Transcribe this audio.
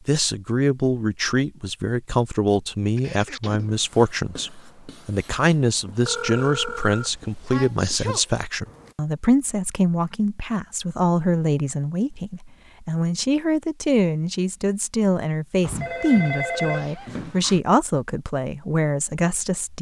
This agreeable retreat was very comfortable to me after my misfortunes, and the kindness of this generous prince completed my satisfaction. The princess came walking past with all her ladies in waiting, and when she heard the tune, she stood still and her face beamed with joy, for she also could play Where's Augustus?